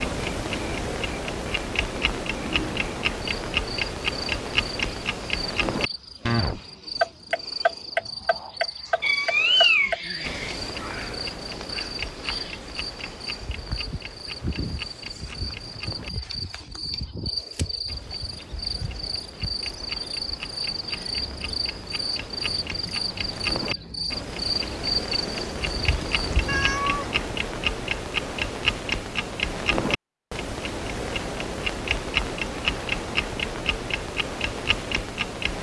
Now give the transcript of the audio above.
(no speech)